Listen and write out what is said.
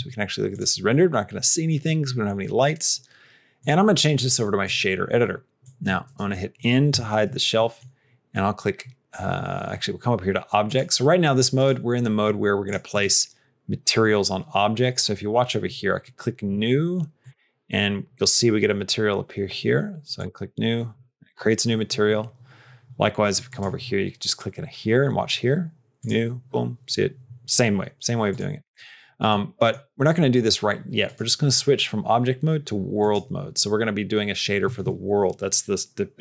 So we can actually look at this as rendered. We're not going to see anything because we don't have any lights. And I'm going to change this over to my shader editor. Now I'm going to hit N to hide the shelf, and I'll click, actually we'll come up here to objects. So right now this mode, we're in the mode where we're going to place materials on objects. So if you watch over here, I could click new, and you'll see we get a material appear here. So I can click new, it creates a new material. Likewise, if you come over here, you can just click it here and watch here, new, boom, see it. Same way of doing it. But we're not going to do this right yet. We're just going to switch from object mode to world mode. So we're going to be doing a shader for the world. That's the